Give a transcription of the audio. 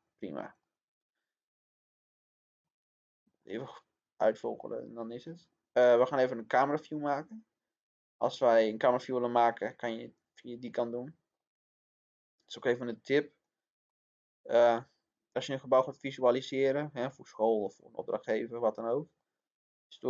Prima. Even uitvogelen en dan is het. We gaan even een camera view maken. Als wij een camera view willen maken, kan je via die kant doen. Dat is ook even een tip. Als je een gebouw gaat visualiseren, voor school of voor een opdrachtgever, wat dan ook. Dus